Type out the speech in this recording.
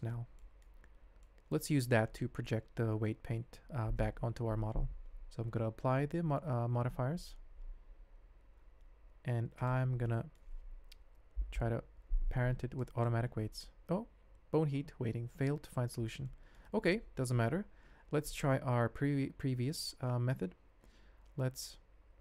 Now, let's use that to project the weight paint back onto our model. So I'm going to apply the modifiers, and I'm going to try to parent it with automatic weights. Oh, bone heat, waiting, failed to find solution. Okay, doesn't matter. Let's try our previous method. Let's